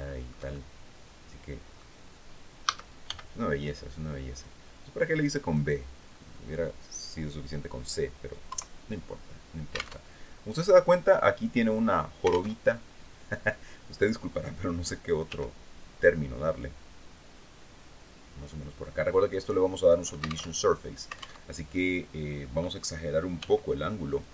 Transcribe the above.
y tal. Así que es una belleza, es una belleza. ¿Para qué le hice con B? Hubiera sido suficiente con C, pero no importa, no importa. Como usted se da cuenta, aquí tiene una jorobita. Usted disculpará, pero no sé qué otro término darle. Más o menos por acá. Recuerda que a esto le vamos a dar un subdivision surface. Así que vamos a exagerar un poco el ángulo